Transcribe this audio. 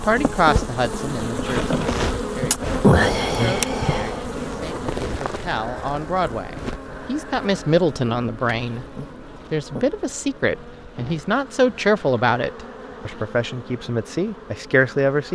Already crossed the Hudson in New Jersey. Hotel on Broadway. He's got Miss Middleton on the brain. There's a bit of a secret, and he's not so cheerful about it. Which profession keeps him at sea? I scarcely ever see